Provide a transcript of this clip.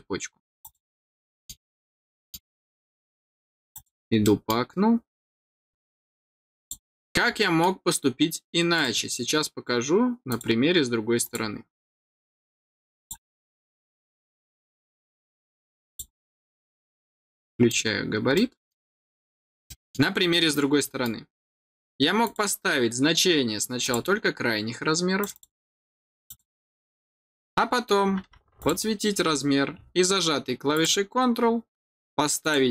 цепочку. Иду по окну. Как я мог поступить иначе? Сейчас покажу на примере с другой стороны. Включаю габарит. На примере с другой стороны. Я мог поставить значение сначала только крайних размеров, а потом подсветить размер и зажатой клавишей Ctrl поставить